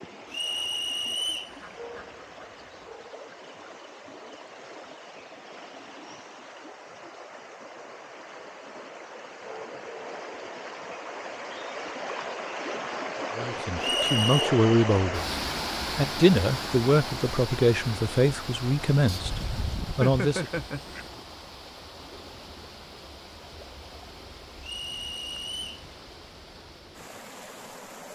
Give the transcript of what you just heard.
Tumultuary boulders. At dinner, the work of the propagation of the faith was recommenced, and on this...